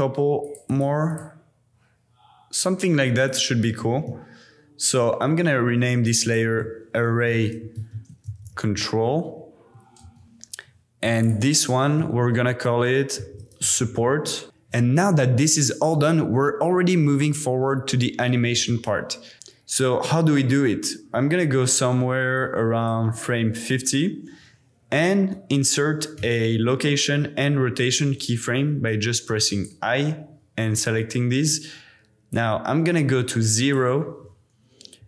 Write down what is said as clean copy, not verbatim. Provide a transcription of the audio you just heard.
couple more. Something like that should be cool. So I'm gonna rename this layer array control. And this one, we're gonna call it support. And now that this is all done, we're already moving forward to the animation part. So how do we do it? I'm gonna go somewhere around frame 50 and insert a location and rotation keyframe by just pressing I and selecting these. Now I'm gonna go to 0